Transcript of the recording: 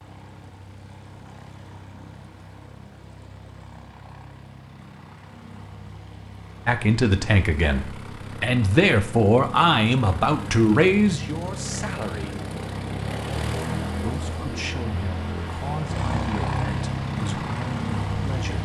Back into the tank again. And therefore, I'm about to raise your salary. Those group children caused by the event was